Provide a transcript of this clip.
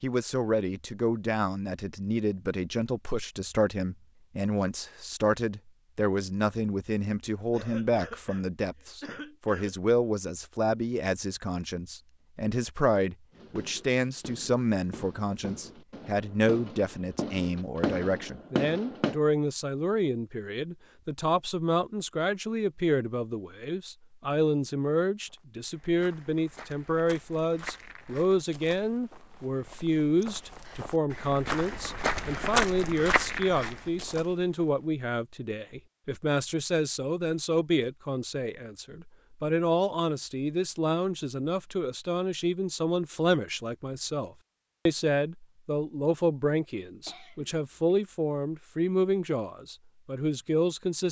He was so ready to go down that it needed but a gentle push to start him, and once started, there was nothing within him to hold him back from the depths, for his will was as flabby as his conscience, and his pride, which stands to some men for conscience, had no definite aim or direction. Then, during the Silurian period, the tops of mountains gradually appeared above the waves, islands emerged, disappeared beneath temporary floods, rose again, were fused to form continents, and finally the Earth's geography settled into what we have today. If Master says so, then so be it, Conseil answered. But in all honesty, this lounge is enough to astonish even someone Flemish like myself. They said, the Lophobranchians, which have fully formed, free-moving jaws, but whose gills consist